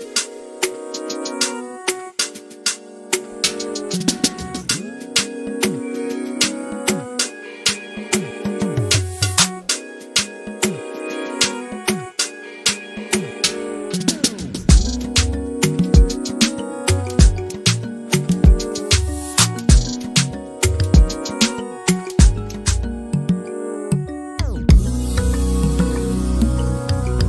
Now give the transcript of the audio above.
(no speech)